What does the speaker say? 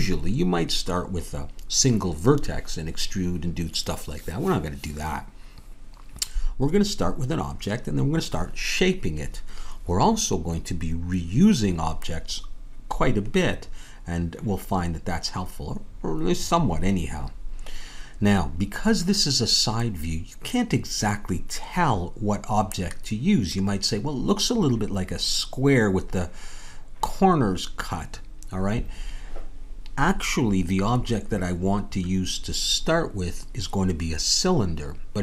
Usually, you might start with a single vertex and extrude and do stuff like that. We're not going to do that. We're going to start with an object, and then we're going to start shaping it. We're also going to be reusing objects quite a bit, and we'll find that that's helpful, or at least somewhat anyhow. Now, because this is a side view, you can't exactly tell what object to use. You might say, well, it looks a little bit like a square with the corners cut, all right? Actually, the object that I want to use to start with is going to be a cylinder. But